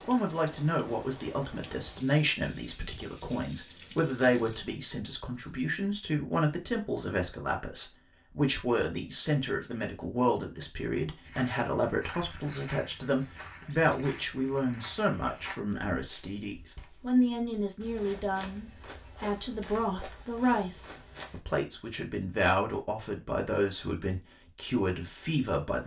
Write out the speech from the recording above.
One would like to know what was the ultimate destination of these particular coins, whether they were to be sent as contributions to one of the temples of Æsculapius, which were the centre of the medical world at this period, and had elaborate hospitals attached to them, about which we learn so much from Aristides. When the onion is nearly done, add to the broth the rice. The plates which had been vowed or offered by those who had been cured of fever by